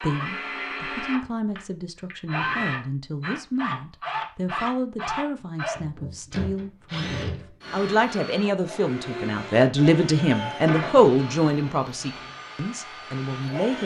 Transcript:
There, the fitting climax of destruction were held until this moment there followed the terrifying snap of steel from Dave. I would like to have any other film taken out there delivered to him, and the whole joined in proper sequence, and when we lay